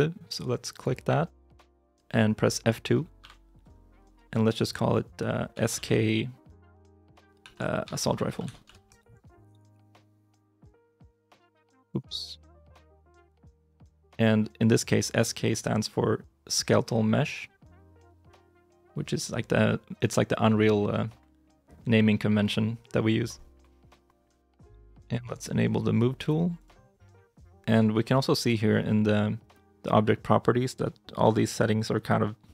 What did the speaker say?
So let's click that and press F2. And let's just call it SK assault rifle. Oops. And in this case, SK stands for skeletal mesh, which is like the Unreal naming convention that we use. And let's enable the move tool. And we can also see here in the object properties that all these settings are kind of